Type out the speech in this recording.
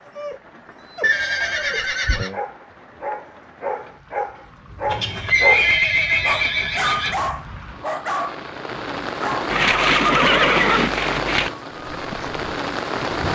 (no speech)